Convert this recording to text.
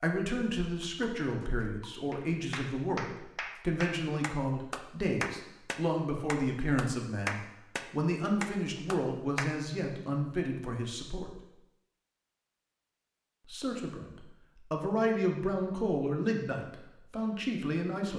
I returned to the scriptural periods, or ages of the world, conventionally called days, long before the appearance of man, when the unfinished world was as yet unfitted for his support. Surturbrand, a variety of brown coal or lignite, found chiefly in Iceland.